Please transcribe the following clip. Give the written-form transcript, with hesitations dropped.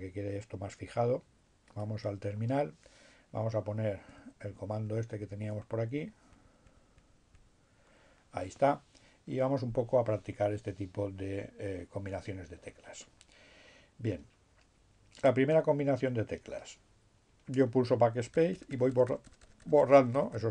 que quede esto más fijado. Vamos al terminal, vamos a poner el comando este que teníamos por aquí, ahí está, y vamos un poco a practicar este tipo de combinaciones de teclas. Bien, la primera combinación de teclas, yo pulso Backspace y voy borrando esos